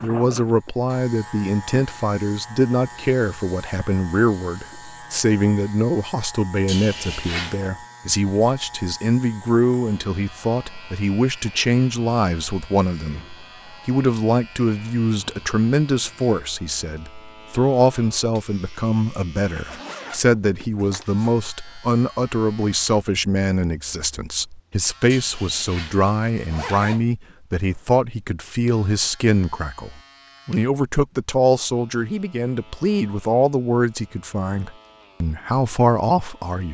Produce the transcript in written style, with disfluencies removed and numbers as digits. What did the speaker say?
There was a reply that the intent fighters did not care for what happened rearward, saving that no hostile bayonets appeared there. As he watched, his envy grew until he thought that he wished to change lives with one of them. He would have liked to have used a tremendous force, he said, throw off himself and become a better. Said that he was the most unutterably selfish man in existence. His face was so dry and grimy that he thought he could feel his skin crackle. When he overtook the tall soldier, he began to plead with all the words he could find. "How far off are you?"